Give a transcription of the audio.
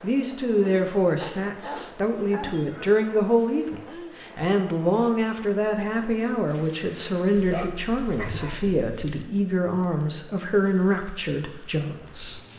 These two therefore sat stoutly to it during the whole evening, and long after that happy hour which had surrendered the charming Sophia to the eager arms of her enraptured Jones.